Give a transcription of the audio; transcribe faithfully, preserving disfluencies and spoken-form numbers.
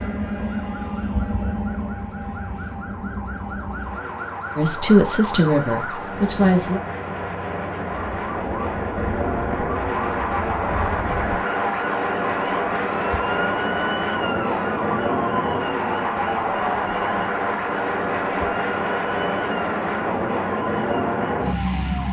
to its sister river, which lies